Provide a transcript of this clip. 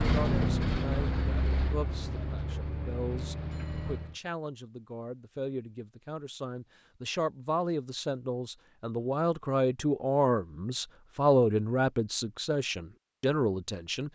Runners and glove stick action. The bells, the quick challenge of the guard, the failure to give the countersign, the sharp volley of the sentinels, and the wild cry to arms followed in rapid succession. General attention